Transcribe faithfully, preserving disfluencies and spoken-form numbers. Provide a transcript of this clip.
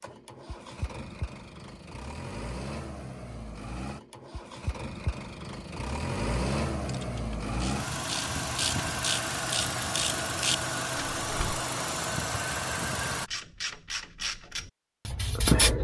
(no speech)